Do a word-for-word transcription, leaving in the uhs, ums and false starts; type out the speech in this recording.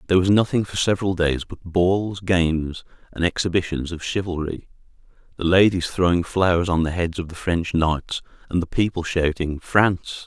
There was nothing for several days but balls, games, and exhibitions of chivalry. The ladies throwing flowers on the heads of the French knights, and the people shouting, "France!